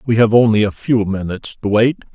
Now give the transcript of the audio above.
We have only a few minutes to wait.